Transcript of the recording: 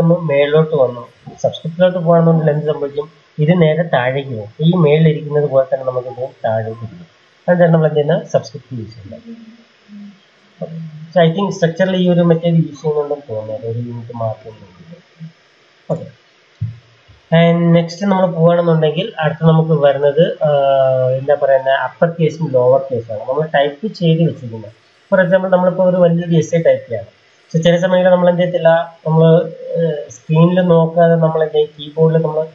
മേളിലോട്ട് വന്നു. സബ്സ്ക്രിപ്റ്റിലോട്ട് പോകണമെന്നുണ്ടെങ്കിൽ എന്ത് സംഭവിക്കും? ഇത് നേരെ താഴേക്ക് പോകും. ഈ മേളിലിരിക്കുന്നത് പോലെ തന്നെ നമുക്ക് താഴേക്ക് ഇരിക്കും. അതാണ് നമ്മൾ എന്ത് ചെയ്യുന്നത്? സബ്സ്ക്രിപ്റ്റ് യൂസ് ചെയ്യുന്നത്. ഐ തിങ്ക് സ്ട്രക്ചറിൽ ഈ ഒരു മെത്തേഡ് യൂസ് ചെയ്യുന്നുണ്ടെന്ന് തോന്നുന്നത്. ഒരു യൂണിറ്റ് മാത്രം. ഓക്കെ. ആൻഡ് നെക്സ്റ്റ് നമ്മൾ പോവുകയാണെന്നുണ്ടെങ്കിൽ അടുത്ത് നമുക്ക് വരുന്നത് എന്താ പറയുന്നത്, അപ്പർ കേസും ലോവർ കേസാണ് നമ്മൾ ടൈപ്പ് ചെയ്ത് വെച്ചിരിക്കുന്നത്. ഫോർ എക്സാമ്പിൾ നമ്മളിപ്പോൾ ഒരു വലിയൊരു എസ്സേ ടൈപ്പ് ചെയ്യണം. സോ ചില സമയങ്ങളിൽ നമ്മൾ എന്ത് ചെയ്യത്തില്ല, നമ്മൾ സ്ക്രീനിൽ നോക്കാതെ നമ്മൾ എന്ത് ചെയ്യും, കീബോർഡിൽ നമ്മൾ